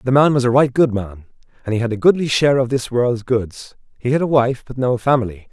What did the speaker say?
The man was a right good man, and he had a goodly share of this world's goods. He had a wife, but no family,